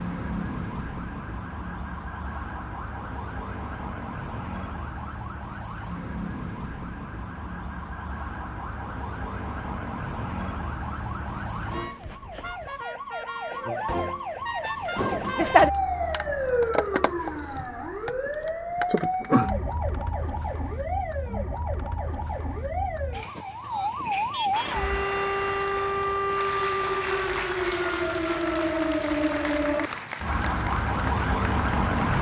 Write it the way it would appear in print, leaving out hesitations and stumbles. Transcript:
(no speech)